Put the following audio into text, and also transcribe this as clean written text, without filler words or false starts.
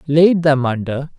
laid them under